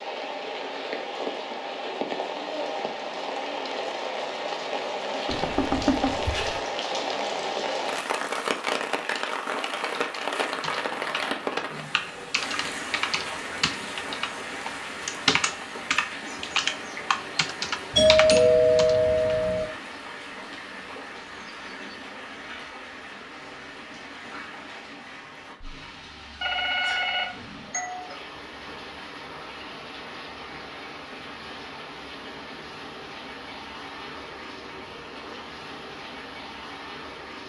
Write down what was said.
(no speech)